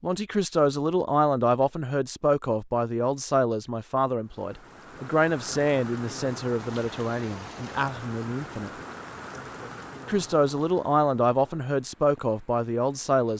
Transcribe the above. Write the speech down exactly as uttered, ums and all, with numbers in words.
Monte Cristo is a little island I've often heard spoke of by the old sailors my father employed. A grain of sand in the centre of the Mediterranean, an atom in the infinite. Cristo is a little island I've often heard spoke of by the old sailors